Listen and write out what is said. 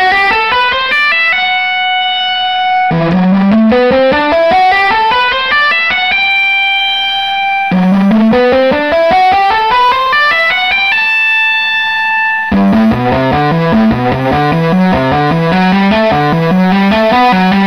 (no speech)